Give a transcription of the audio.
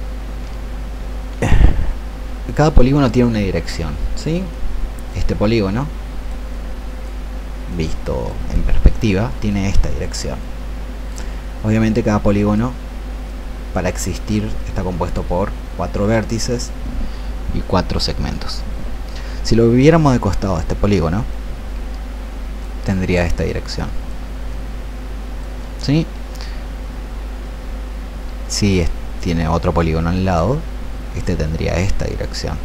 cada polígono tiene una dirección, ¿sí? Este polígono, visto en perspectiva, tiene esta dirección. Obviamente cada polígono, para existir, está compuesto por 4 vértices y 4 segmentos. Si lo viéramos de costado a este polígono, tendría esta dirección, ¿sí? Si tiene otro polígono al lado, este tendría esta dirección.